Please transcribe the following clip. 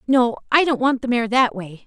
No, I don't want the mayor that way.